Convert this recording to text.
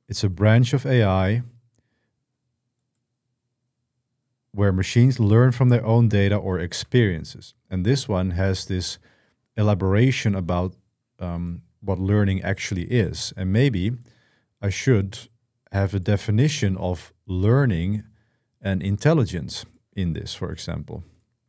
It's a branch of AI where machines learn from their own data or experiences. And this one has this elaboration about what learning actually is. And maybe I should have a definition of learning and intelligence in this, for example.